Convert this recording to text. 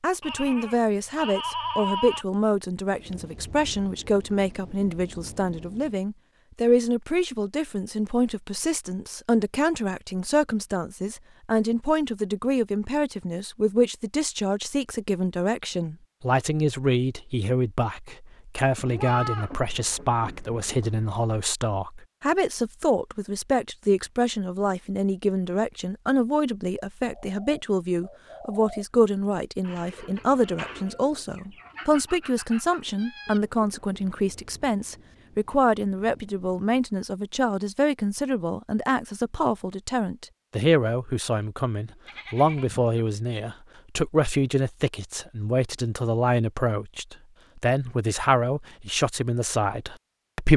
As between the various habits, or habitual modes and directions of expression which go to make up an individual's standard of living, there is an appreciable difference in point of persistence under counteracting circumstances and in point of the degree of imperativeness with which the discharge seeks a given direction. Lighting his reed, he hurried back, carefully guarding the precious spark that was hidden in the hollow stalk. Habits of thought with respect to the expression of life in any given direction unavoidably affect the habitual view of what is good and right in life in other directions also. Conspicuous consumption, and the consequent increased expense, required in the reputable maintenance of a child is very considerable and acts as a powerful deterrent. The hero, who saw him coming, long before he was near, took refuge in a thicket and waited until the lion approached. Then, with his harrow, he shot him in the side.